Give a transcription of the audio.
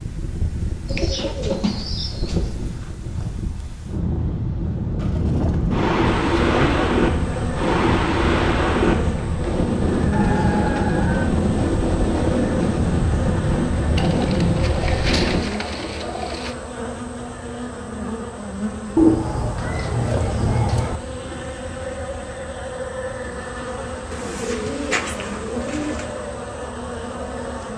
(no speech)